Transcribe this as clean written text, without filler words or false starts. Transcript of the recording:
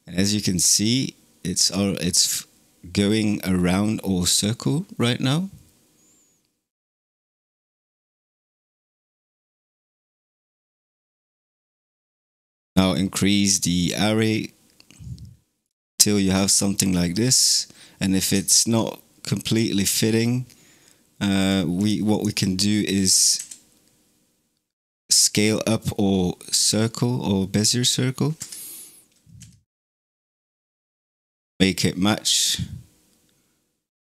And as you can see, it's going around our circle right now. Now increase the array till you have something like this. And if it's not completely fitting, what we can do is scale up our circle or Bezier circle. Make it match